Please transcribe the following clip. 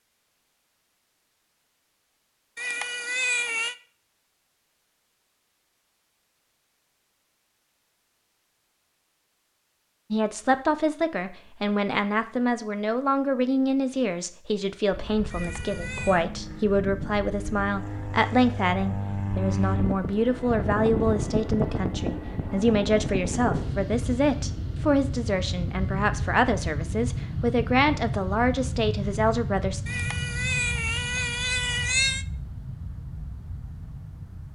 He had slept off his liquor, and when anathemas were no longer ringing in his ears, he should feel painful misgiving. "Quite," he would reply with a smile, at length adding, "There is not a more beautiful or valuable estate in the country, as you may judge for yourself, for this is it." For his desertion, and perhaps for other services, with a grant of the large estate of his elder brother